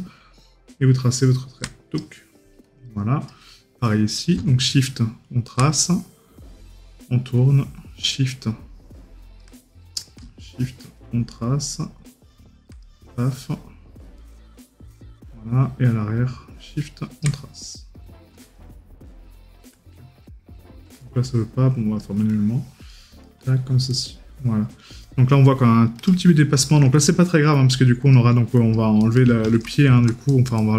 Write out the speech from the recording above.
Et vous tracez votre trait. Donc, voilà. Pareil ici. Donc Shift, on trace. On tourne. Shift. Shift, on trace. Paf. Voilà. Et à l'arrière, Shift, on trace. Donc là, ça ne veut pas. Bon, on va faire manuellement. Tac, comme ceci. Voilà. Donc là, on voit qu'on a un tout petit peu de dépassement. Donc là, c'est pas très grave, hein, parce que du coup, on aura, donc on va enlever le pied. Hein, du coup, enfin, on va